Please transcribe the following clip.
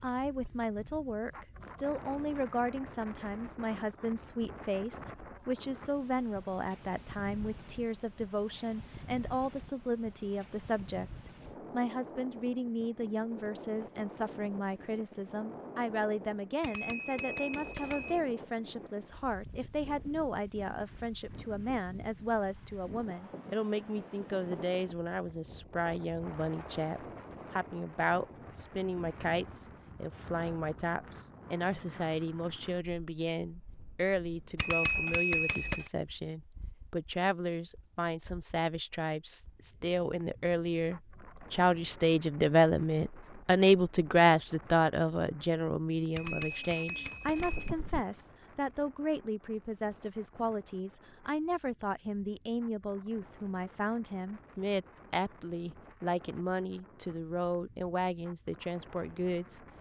I, with my little work, still only regarding sometimes my husband's sweet face, which is so venerable at that time with tears of devotion and all the sublimity of the subject. My husband reading me the young verses and suffering my criticism, I rallied them again and said that they must have a very friendshipless heart if they had no idea of friendship to a man as well as to a woman. It'll make me think of the days when I was a spry young bunny chap, hopping about, spinning my kites, and flying my tops. In our society, most children begin early to grow familiar with this conception, but travelers find some savage tribes still in the earlier childish stage of development, unable to grasp the thought of a general medium of exchange. I must confess that though greatly prepossessed of his qualities, I never thought him the amiable youth whom I found him. Smith aptly likened money to the road and wagons that transport goods,